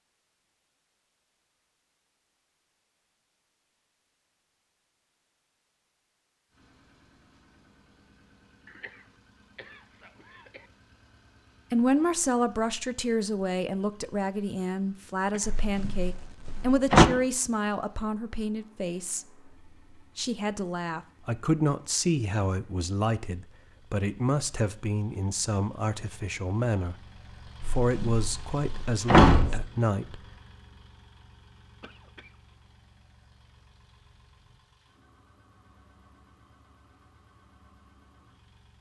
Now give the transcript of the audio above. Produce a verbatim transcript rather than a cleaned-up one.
And when Marcella brushed her tears away and looked at Raggedy Ann, flat as a pancake, and with a cheery smile upon her painted face, she had to laugh. I could not see how it was lighted, but it must have been in some artificial manner, for it was quite as light at night.